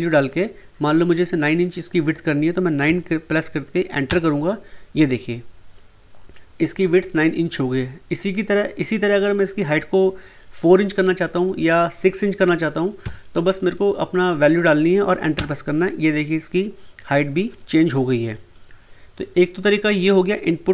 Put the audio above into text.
डाल के मान लो मुझे इसे 9 इंच इसकी विड्थ करनी है, तो मैं 9 प्रेस करके एंटर करूँगा। ये देखिए इसकी विड्थ 9 इंच हो गई। इसी तरह अगर मैं इसकी हाइट को 4 इंच करना चाहता हूँ या 6 इंच करना चाहता हूँ, तो बस मेरे को अपना वैल्यू डालनी है और एंटर प्रेस करना है। ये देखिए इसकी हाइट भी चेंज हो गई है। तो एक तो तरीका ये हो गया इनपुट